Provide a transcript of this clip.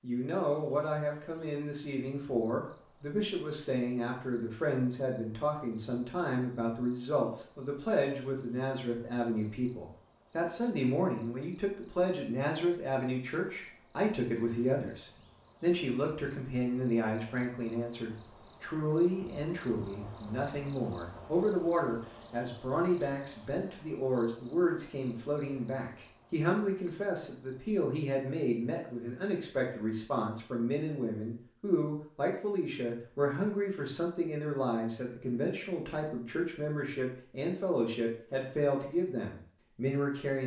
You know what I have come in this evening for," the bishop was saying after the friends had been talking some time about the results of the pledge with the Nazareth Avenue people. "That Sunday morning when you took the pledge at Nazareth Avenue Church, I took it with the others." Then she looked her companion in the eyes frankly and answered, "Truly and truly, nothing more." Over the water, as brawny backs bent to the oars, the words came floating back. He humbly confessed that the appeal he had made met with an unexpected response from men and women who, like Felicia, were hungry for something in their lives that the conventional type of church membership and fellowship had failed to give them. Men were carrying